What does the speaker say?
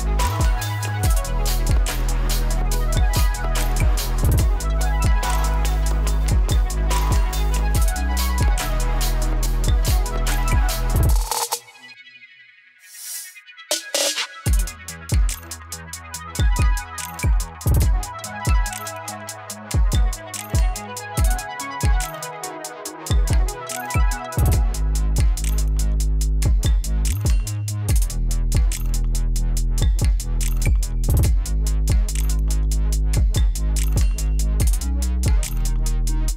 (no speech)